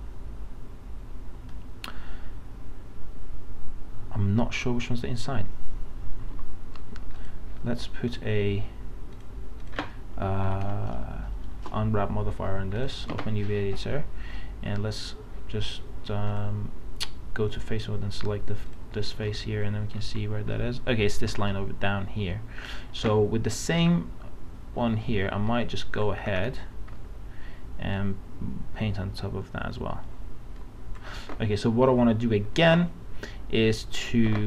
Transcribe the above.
I'm not sure which one's the inside. Let's put a unwrap modifier on this, open UV editor, and let's just go to face mode and select this face here, and then we can see where that is. Okay, it's this line over down here. So with the same one here, I might just go ahead and paint on top of that as well. Okay, so what I want to do again is to